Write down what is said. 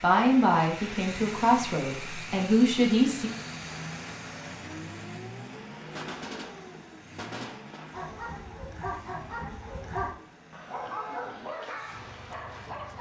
By and by he came to a crossroad, and who should he see?